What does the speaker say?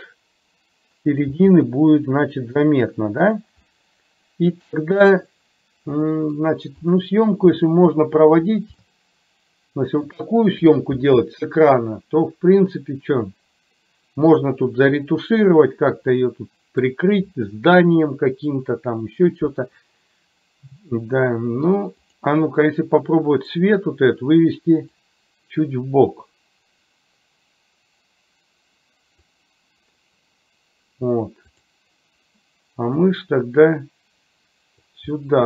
середины будет, значит, заметно, да? И тогда, значит, ну, съемку, если можно проводить, если вот такую съемку делать с экрана, то, в принципе, что, можно тут заретушировать, как-то ее тут прикрыть зданием каким-то, там еще что-то. Да, ну, а ну-ка, если попробовать свет вот этот вывести чуть в бок. Вот. А мышь тогда сюда.